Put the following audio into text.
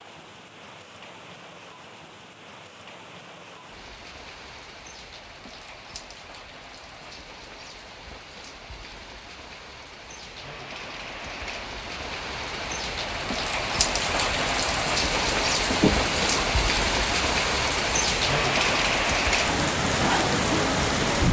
(no speech)